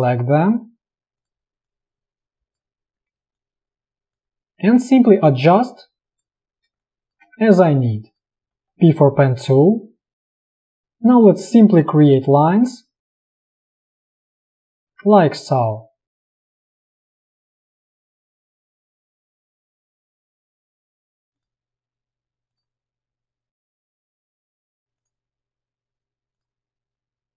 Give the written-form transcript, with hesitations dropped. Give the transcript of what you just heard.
select them, and simply adjust as I need. P for pen tool. Now let's simply create lines like so.